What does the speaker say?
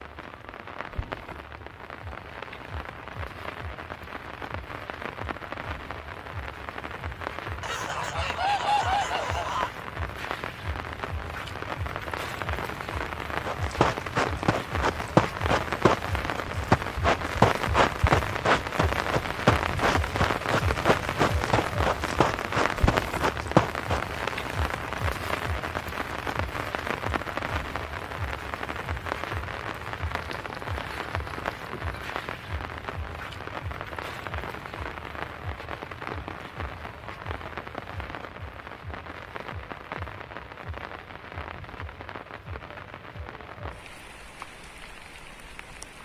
(no speech)